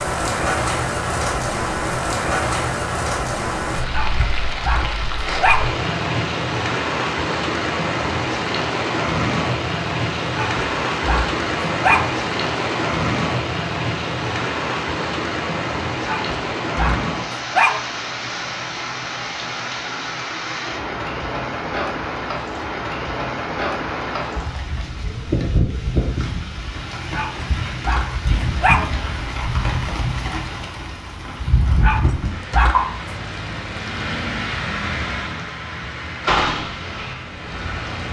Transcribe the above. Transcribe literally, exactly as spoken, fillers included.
(no speech)